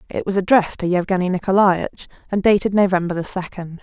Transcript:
It was addressed to Yevgeny Nikolaevich and dated November 2nd.